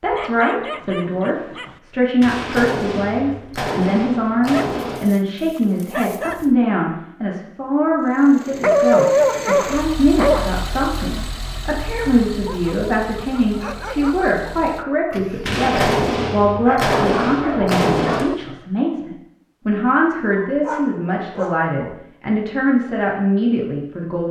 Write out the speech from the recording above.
"That's right," said the dwarf, stretching out first his legs, and then his arms, and then shaking his head up and down, and as far round as it would go, for 5 minutes without stopping, apparently with the view of ascertaining if she were quite correctly put together, while Gluck was contemplating in speechless amazement. When Hans heard this, he was much delighted, and determined to set out immediately for the golden